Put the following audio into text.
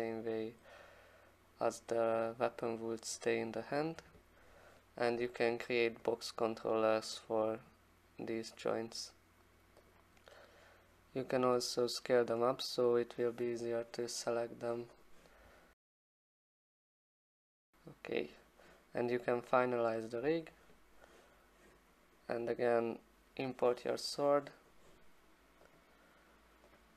same way as the weapon would stay in the hand, and you can create box controllers for these joints. You can also scale them up so it will be easier to select them. Okay, and you can finalize the rig, and again import your sword,